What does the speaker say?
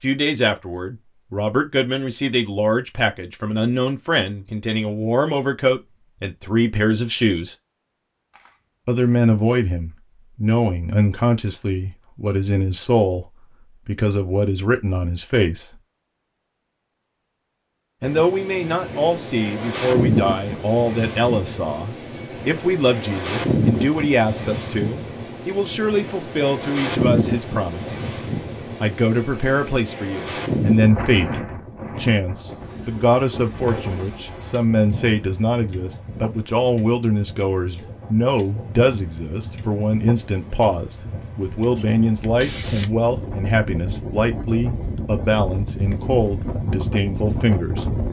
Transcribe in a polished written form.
few days afterward, Robert Goodman received a large package from an unknown friend containing a warm overcoat and 3 pairs of shoes. Other men avoid him, knowing unconsciously what is in his soul because of what is written on his face. And though we may not all see before we die all that Ella saw, if we love Jesus and do what he asks us to, he will surely fulfill to each of us his promise. I go to prepare a place for you. And then fate, chance, the goddess of fortune, which some men say does not exist, but which all wilderness goers know does exist, for one instant paused, with Will Banion's life and wealth and happiness lightly a balance in cold, disdainful fingers.